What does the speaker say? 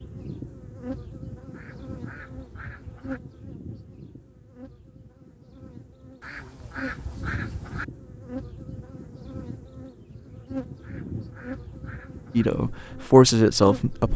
Forces itself upon